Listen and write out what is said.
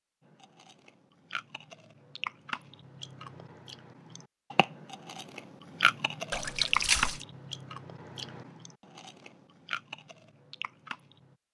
(no speech)